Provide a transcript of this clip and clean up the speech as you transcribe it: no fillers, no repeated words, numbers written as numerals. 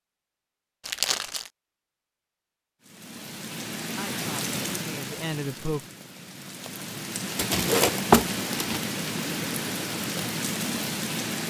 At the end of the poop.